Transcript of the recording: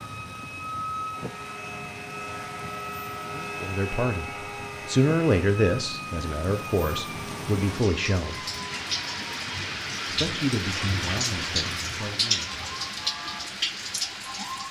Or their party. Sooner or later this, as a matter of course, would be fully shown. But either became